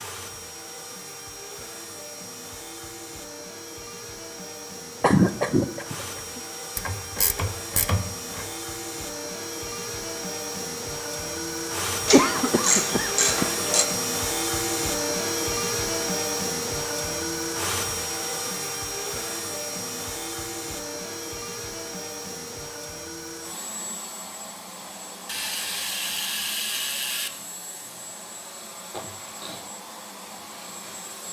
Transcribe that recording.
(no speech)